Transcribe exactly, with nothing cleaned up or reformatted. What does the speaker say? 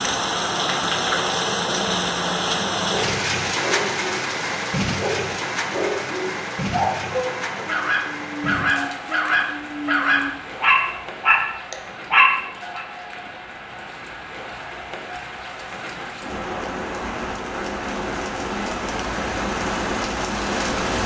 (no speech)